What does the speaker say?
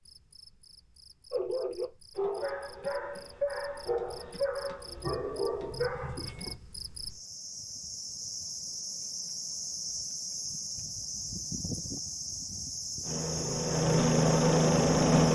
(no speech)